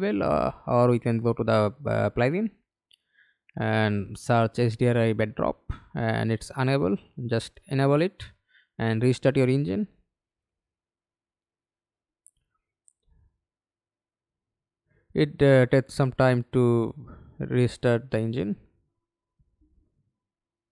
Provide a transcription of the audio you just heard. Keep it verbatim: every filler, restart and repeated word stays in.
well, uh, or we can go to the uh, plugin and search H D R I Bedrop, and it's unable. Just enable it and restart your engine. It uh, takes some time to restart the engine.